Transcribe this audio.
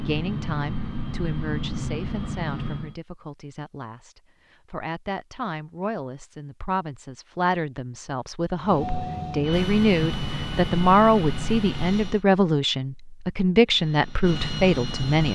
gaining time to emerge safe and sound from her difficulties at last. For at that time royalists in the provinces flattered themselves with a hope, daily renewed, that the morrow would see the end of the revolution, a conviction that proved fatal to many